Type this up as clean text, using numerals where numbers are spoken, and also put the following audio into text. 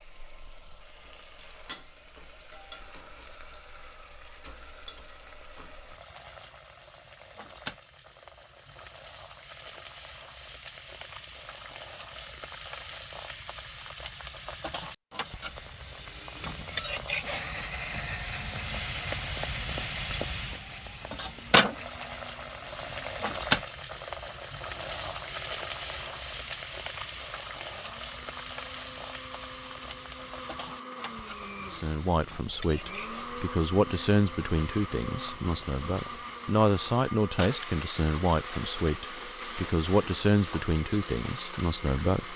White from sweet, because what discerns between two things must know both. Neither sight nor taste can discern white from sweet, because what discerns between two things must know both.